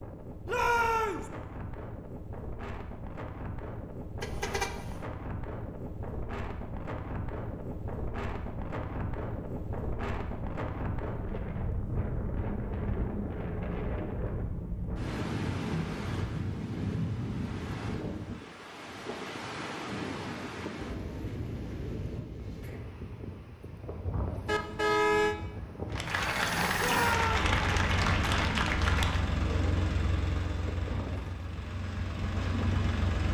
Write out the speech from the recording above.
(no speech)